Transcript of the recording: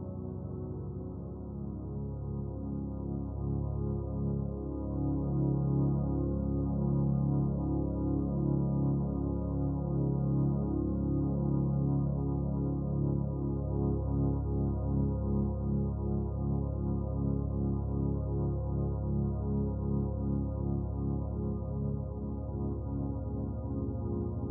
(no speech)